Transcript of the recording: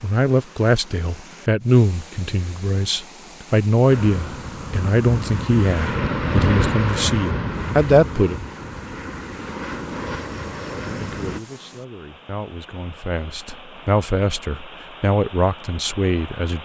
"When I left Glassdale at noon," continued Bryce, "I'd no idea, and I don't think he had, that he was coming to see you." "How'd that put him?" "Into a little snuggery." Now it was going fast, now faster. Now it rocked and swayed as it